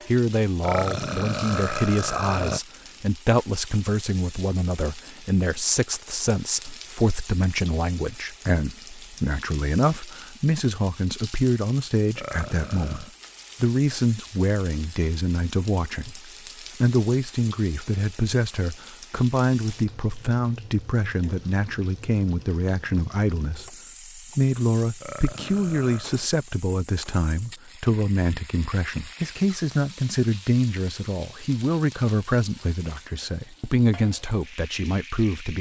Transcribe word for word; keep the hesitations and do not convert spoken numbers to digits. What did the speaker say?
Here they loll, blinking their hideous eyes, and doubtless conversing with one another in their sixth sense, fourth dimension language. And, naturally enough, Missus Hawkins appeared on the stage at that moment. The recent wearing days and nights of watching, and the wasting grief that had possessed her, combined with the profound depression that naturally came with the reaction of idleness, made Laura peculiarly susceptible at this time to romantic impression. His case is not considered dangerous at all. He will recover presently, the doctors say. Hoping against hope that she might prove to be